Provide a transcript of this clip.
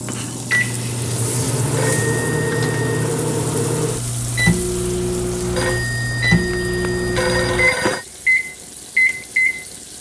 (no speech)